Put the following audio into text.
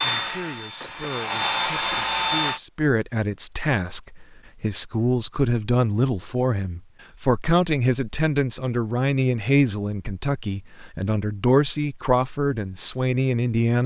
interior spur which kept his clear spirit at its task, his schools could have done little for him. For counting his attendance under Riney and Hazel in Kentucky, and under Dorsey, Crawford, and Swaney in Indiana,